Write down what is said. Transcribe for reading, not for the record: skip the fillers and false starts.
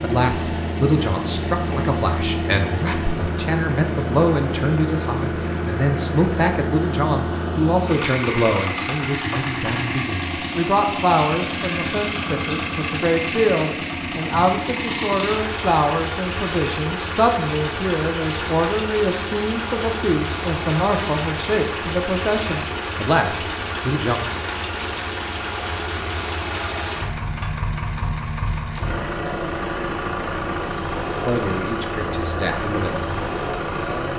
At last Little John struck like a flash, and rap the Tanner met the blow and turned it aside, and then smote back at Little John, who also turned the blow, and so this mighty battle began. We brought flowers from the fence thickets of the great field, and out of the disorder of flowers and provisions suddenly appeared as orderly a scheme for the feast as the marshal had shaped for the procession. At last Little John each gripped his staff in the middle.